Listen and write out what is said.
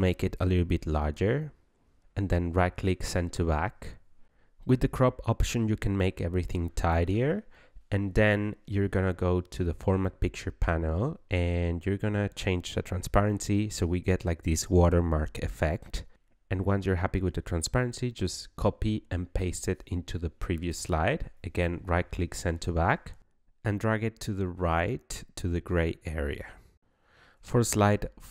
make it a little bit larger, and then right click send to back. With the crop option you can make everything tidier, and then you're gonna go to the format picture panel and you're gonna change the transparency so we get like this watermark effect. And once you're happy with the transparency, just copy and paste it into the previous slide. Again, right click send to back and drag it to the right to the gray area. For slide